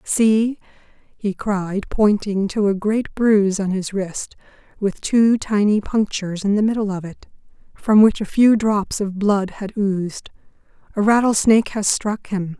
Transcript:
"See," he cried, pointing to a great bruise on his wrist, with 2 tiny punctures in the middle of it, from which a few drops of blood had oozed. "A rattlesnake has struck him.